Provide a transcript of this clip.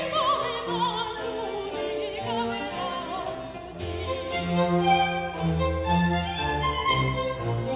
(no speech)